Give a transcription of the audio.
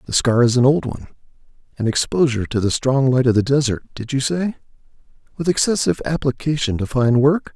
The scar is an old one. An exposure to the strong light of the desert, did you say? With excessive application to fine work?